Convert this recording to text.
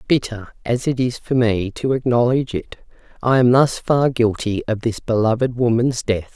bitter as it is for me to acknowledge it. I am thus far guilty of this beloved woman's death,